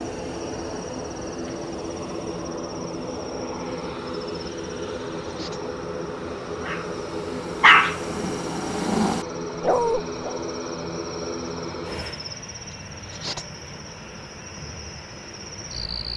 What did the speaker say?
(no speech)